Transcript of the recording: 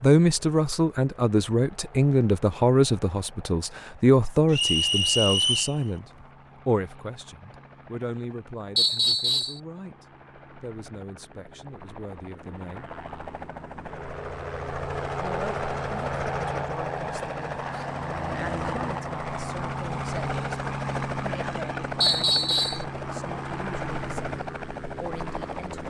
Though Mr. Russell and others wrote to England of the horrors of the hospitals, the authorities themselves were silent, or if questioned, would only reply that everything was all right. There was no inspection that was worthy of the name.